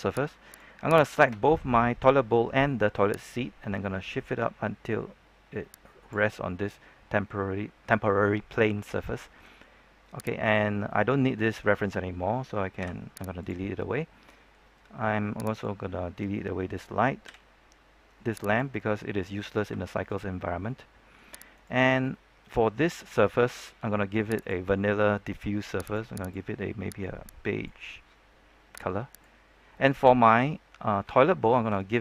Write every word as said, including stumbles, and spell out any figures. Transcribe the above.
surface. I'm going to select both my toilet bowl and the toilet seat, and I'm going to shift it up until it rests on this temporary temporary plane surface. Okay, and I don't need this reference anymore, so I can I'm going to delete it away. I'm also going to delete away this light, this lamp, because it is useless in the Cycles environment. And for this surface, I'm going to give it a vanilla diffuse surface. I'm going to give it a maybe a beige color. And for my uh, toilet bowl, I'm going to give